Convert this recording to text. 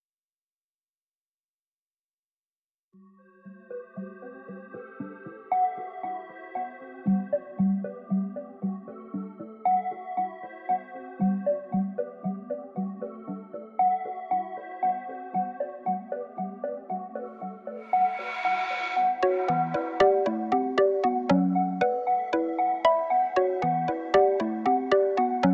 (no speech)